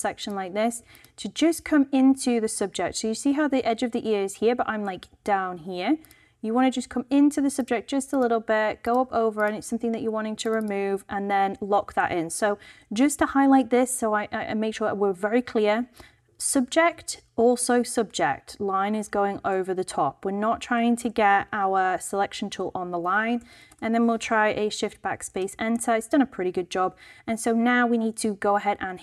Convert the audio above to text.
section like this to just come into the subject. So you see how the edge of the ear is here, but I'm like down here. You want to just come into the subject just a little bit, go up over, and it's something that you're wanting to remove, and then lock that in. So just to highlight this, so I make sure that we're very clear. Subject, also subject. Line is going over the top. We're not trying to get our selection tool on the line. And then we'll try a shift backspace enter. It's done a pretty good job. And so now we need to go ahead and